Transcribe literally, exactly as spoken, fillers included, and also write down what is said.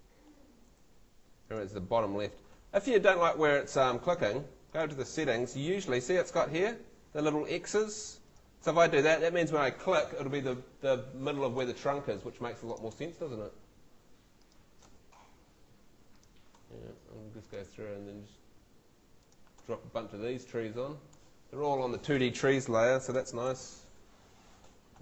It's the bottom left. If you don't like where it's um, clicking, go to the settings. You usually see it's got here, the little X's. So if I do that, that means when I click, it'll be the, the middle of where the trunk is, which makes a lot more sense, doesn't it? Yeah, I'll just go through and then just drop a bunch of these trees on. They're all on the two D trees layer, so that's nice.